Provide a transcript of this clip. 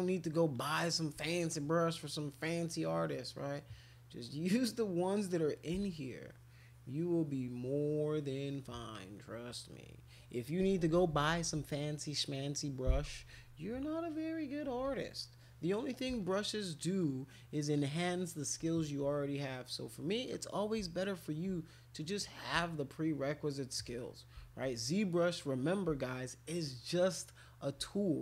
need to go buy some fancy brush for some fancy artist, right? Just use the ones that are in here. You will be more than fine, trust me. If you need to go buy some fancy schmancy brush, you're not a very good artist. The only thing brushes do is enhance the skills you already have. So for me, it's always better for you to just have the prerequisite skills, right? ZBrush, remember guys, is just a tool.